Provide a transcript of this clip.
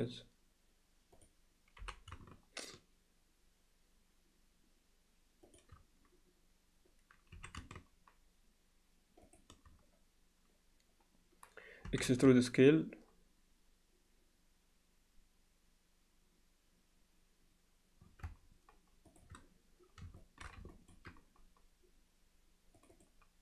is. Extrude scale.